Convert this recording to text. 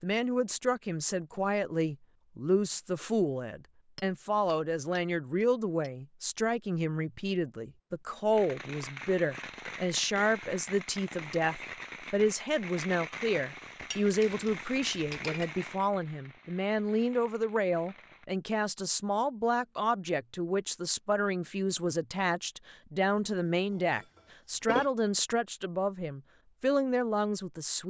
The man who had struck him said quietly, "Loose the fool, Ed," and followed as Lanyard reeled away, striking him repeatedly. The cold was bitter, as sharp as the teeth of death, but his head was now clear. He was able to appreciate what had befallen him. The man leaned over the rail and cast a small black object to which the sputtering fuse was attached down to the main deck, straddled and stretched above him, filling their lungs with the sweet